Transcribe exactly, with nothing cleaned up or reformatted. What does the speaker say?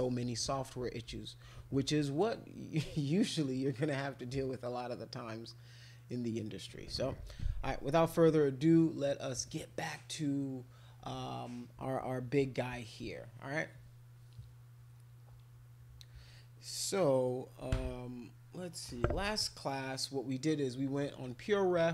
so many software issues, which is what usually you're going to have to deal with a lot of the times in the industry. So, all right, without further ado, let us get back to um, our, our big guy here. All right. So um, let's see. Last class, what we did is we went on PureRef.